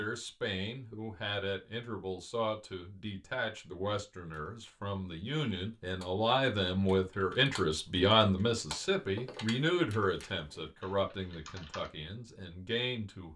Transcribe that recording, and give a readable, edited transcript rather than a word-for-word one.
Spain, who had at intervals sought to detach the Westerners from the Union and ally them with her interests beyond the Mississippi, renewed her attempts at corrupting the Kentuckians and gained to